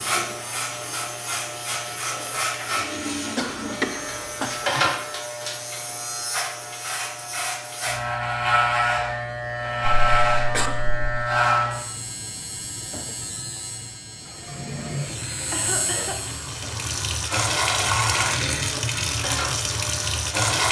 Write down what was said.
(no speech)